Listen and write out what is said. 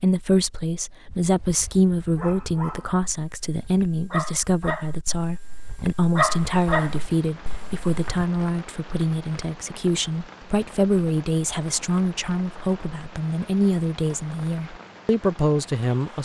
In the first place, Mazeppa's scheme of revolting with the Cossacks to the enemy was discovered by the Tsar, and almost entirely defeated before the time arrived for putting it into execution. Bright February days have a stronger charm of hope about them than any other days in the year. He proposed to him a